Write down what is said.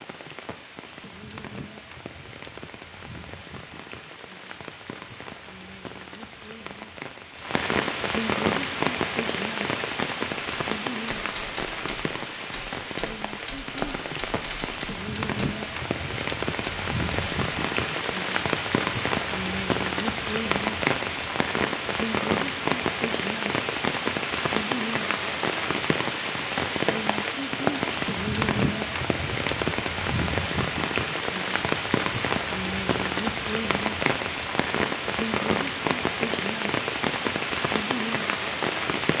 (no speech)